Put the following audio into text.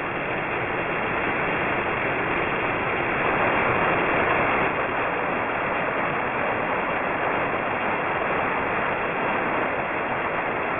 (no speech)